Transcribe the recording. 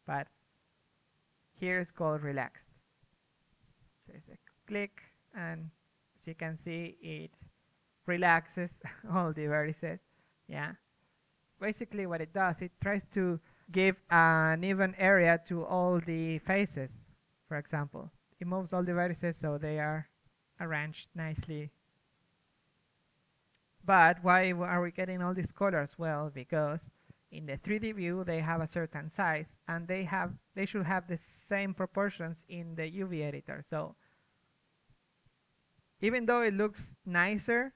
but here is called relaxed. So it's a click, and as you can see, it relaxes all the vertices. Yeah, basically what it does, it tries to give an even area to all the faces. For example, it moves all the vertices so they are arranged nicely. But why are we getting all these colors? Well, because in the 3D view they have a certain size, and they should have the same proportions in the UV editor. So even though it looks nicer